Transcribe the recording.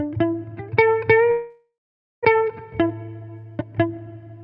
(no speech)